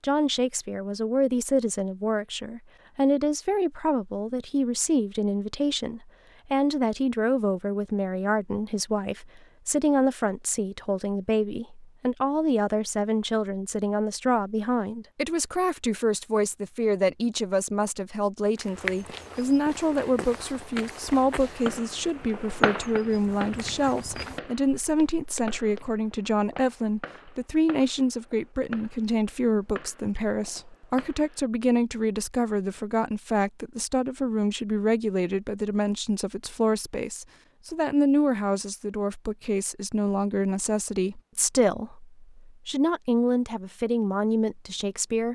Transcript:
John Shakespeare was a worthy citizen of Warwickshire, and it is very probable that he received an invitation, and that he drove over with Mary Arden, his wife, sitting on the front seat holding the baby, and all the other 7 children sitting on the straw behind. It was Kraft who first voiced the fear that each of us must have held latently. It was natural that where books were few, small bookcases should be preferred to a room lined with shelves, and in the 17th century, according to John Evelyn, the 3 nations of Great Britain contained fewer books than Paris. Architects are beginning to rediscover the forgotten fact that the stud of a room should be regulated by the dimensions of its floor space, so that in the newer houses the dwarf bookcase is no longer a necessity. Still, should not England have a fitting monument to Shakespeare?